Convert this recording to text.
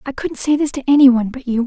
I couldn't say this to anyone but you.